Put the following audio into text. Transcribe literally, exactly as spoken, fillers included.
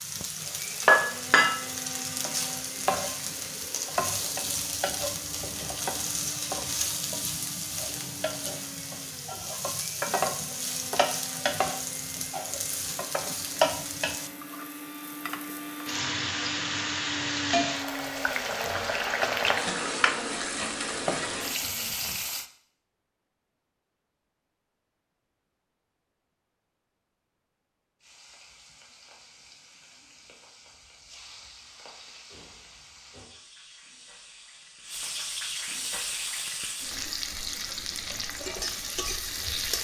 (no speech)